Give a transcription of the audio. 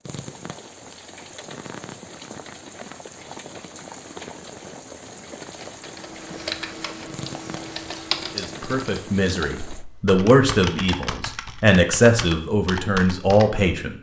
Is perfect misery, the worst of evils, and excessive overturns all patience.